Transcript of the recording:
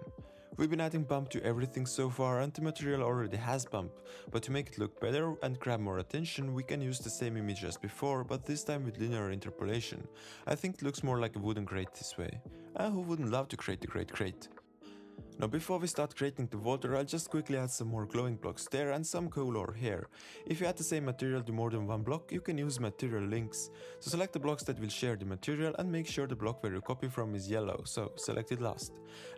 We've been adding bump to everything so far and the material already has bump, but to make it look better and grab more attention we can use the same image as before, but this time with linear interpolation. I think it looks more like a wooden crate this way. And who wouldn't love to create the great crate? Now before we start creating the water, I'll just quickly add some more glowing blocks there and some coal ore here. If you add the same material to more than one block, you can use material links. So select the blocks that will share the material and make sure the block where you copy from is yellow, so select it last.